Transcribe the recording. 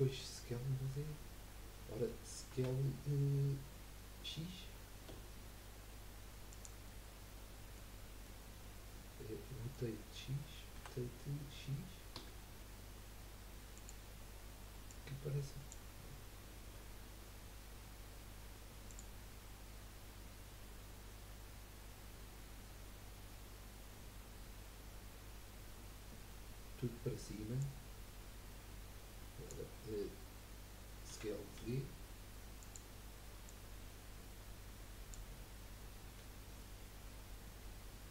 2 skeletons aí. Ora, skeleton X. Rotate X. Que parece. Tudo para cima. Scale V.